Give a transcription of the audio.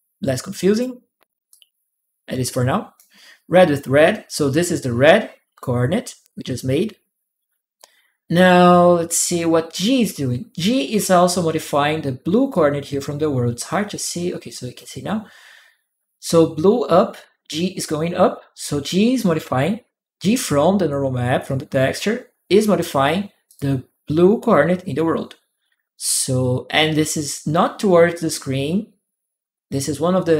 less confusing, at least for now. Red with red, so this is the red coordinate we just made. Now let's see what G is doing. G is also modifying the blue coordinate here from the world. It's hard to see. Okay, so you can see now. So blue up, G is going up. So G is modifying. G from the normal map, from the texture, is modifying the blue coordinate in the world. So, and this is not towards the screen. This is one of the